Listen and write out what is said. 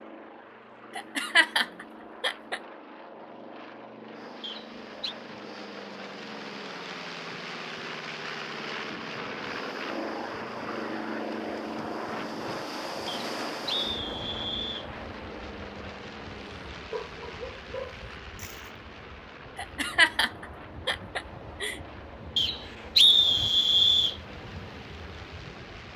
(no speech)